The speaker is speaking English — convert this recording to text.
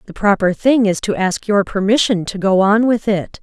The proper thing is to ask your permission to go on with it.